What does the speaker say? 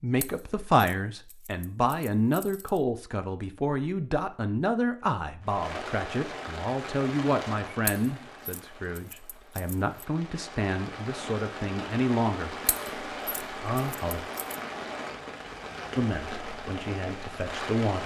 Make up the fires and buy another coal scuttle before you dot another I, Bob Cratchit. Well, I'll tell you what, my friend, said Scrooge. I am not going to stand this sort of thing any longer. Aunt Polly lamented when she had to fetch the water.